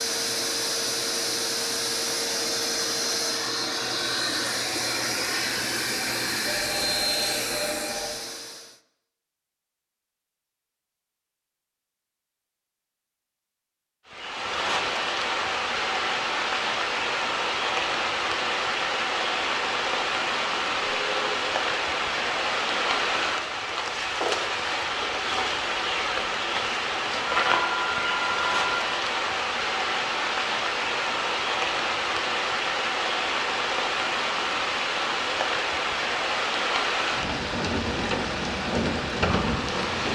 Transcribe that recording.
(no speech)